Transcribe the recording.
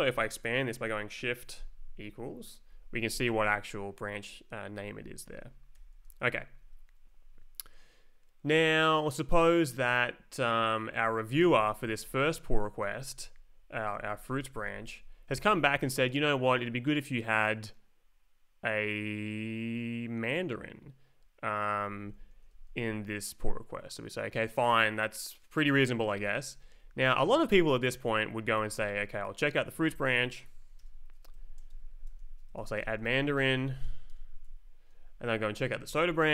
if I expand this by going Shift equals, we can see what actual branch name it is there. Okay. Now, suppose that our reviewer for this first pull request, our fruits branch, has come back and said, you know what, it'd be good if you had a mandarin in this pull request. So we say, okay, fine, that's pretty reasonable, I guess. Now, a lot of people at this point would go and say, okay, I'll check out the fruits branch. I'll say add mandarin, and I'll go and check out the soda branch.